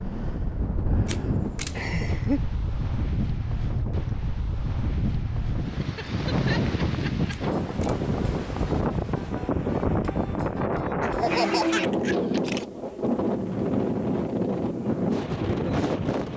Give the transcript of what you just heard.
(no speech)